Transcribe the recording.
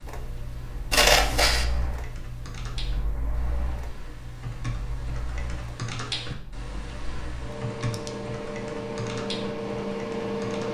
(no speech)